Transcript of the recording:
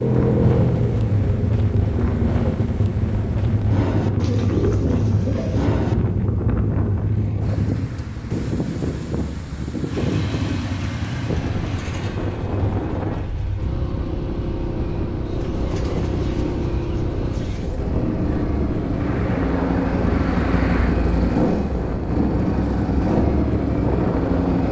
(no speech)